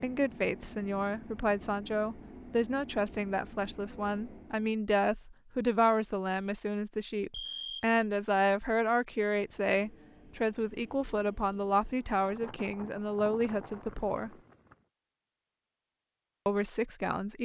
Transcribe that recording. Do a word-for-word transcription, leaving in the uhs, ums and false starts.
In good faith, señor, replied Sancho, there's no trusting that fleshless one, I mean Death, who devours the lamb as soon as the sheep, and, as I have heard our curate say, treads with equal foot upon the lofty towers of kings and the lowly huts of the poor. Over six gallons